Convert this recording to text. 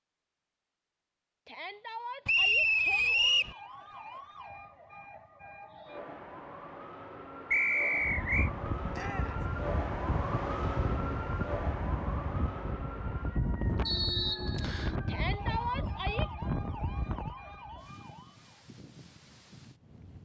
$10? Are you kidding me? $10? Are you?